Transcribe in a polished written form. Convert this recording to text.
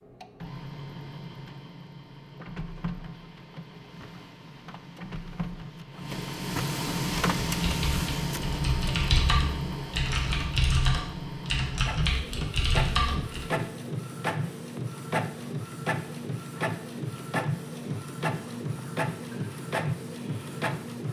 (no speech)